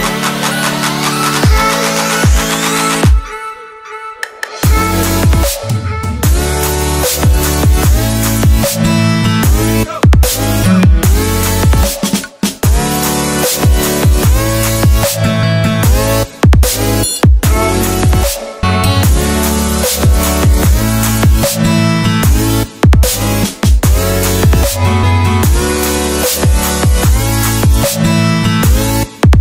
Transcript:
(no speech)